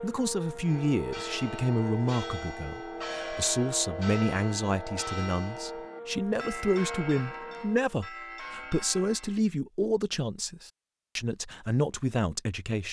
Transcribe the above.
In the course of a few years, she became a remarkable girl, the source of many anxieties to the nuns. She never throws to win, never, but so as to leave you all the chances, and not without education.